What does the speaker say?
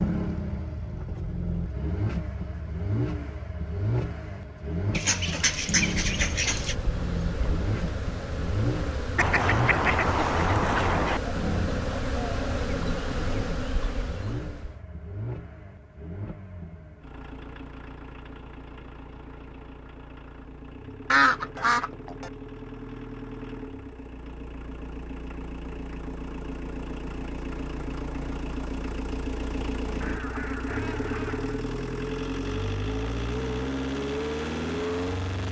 (no speech)